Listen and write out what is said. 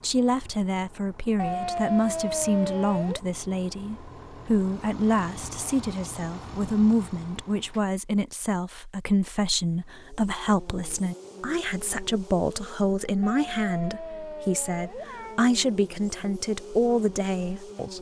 She left her there for a period that must have seemed long to this lady, who at last seated herself with a movement which was in itself a confession of helplessness. "I had such a ball to hold in my hand," he said. "I should be contented all the day."